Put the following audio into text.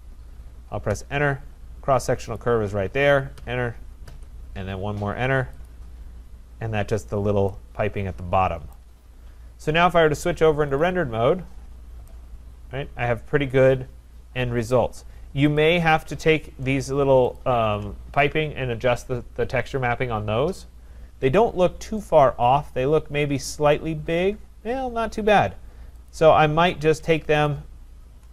I'll press enter. Cross-sectional curve is right there. Enter. And then one more enter. And that's just the little piping at the bottom. So now if I were to switch over into rendered mode, right, I have pretty good end results. You may have to take these little piping and adjust the texture mapping on those. They don't look too far off. They look maybe slightly big. Well, not too bad. So I might just take them